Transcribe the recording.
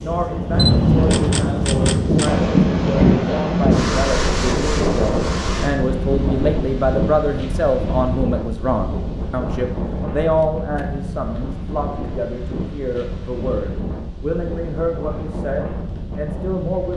nor is that historical transport performed by the relative, and was told me lately by the brother himself on whom it was wrong. Township, they all at his summons flocked together to hear the word, willingly heard what was said, and still more willingly